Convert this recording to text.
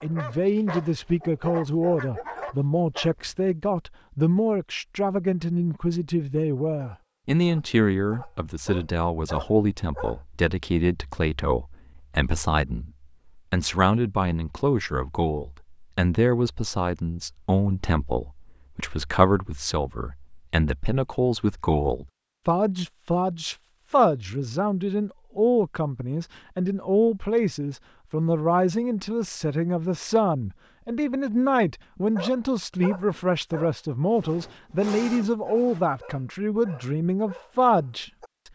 In vain did the Speaker call to order. The more checks they got, the more extravagant and inquisitive they were. In the interior of the citadel was a holy temple dedicated to Cleito and Poseidon, and surrounded by an enclosure of gold. And there was Poseidon's own temple, which was covered with silver, and the pinnacles with gold. Fudge, fudge, fudge resounded in all companies and in all places, from the rising until the setting of the sun. And even at night, when gentle sleep refreshed the rest of mortals, the ladies of all that country were dreaming of fudge.